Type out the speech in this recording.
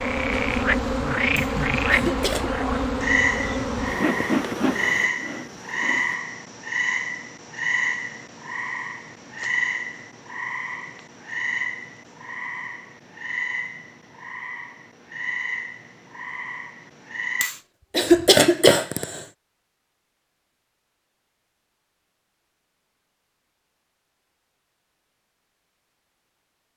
(no speech)